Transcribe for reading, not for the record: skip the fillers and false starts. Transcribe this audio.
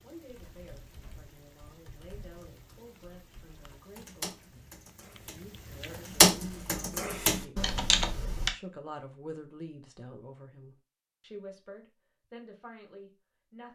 One day the bear came trudging along and lay down in full breath under a great oak. Shook a lot of withered leaves down over him. She whispered, then defiantly, "Nothing